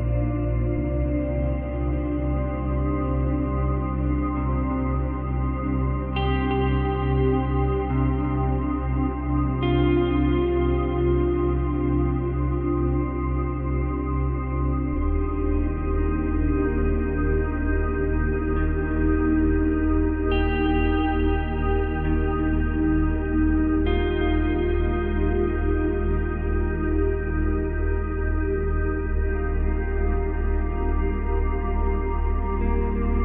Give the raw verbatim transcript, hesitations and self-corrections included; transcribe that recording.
(no speech)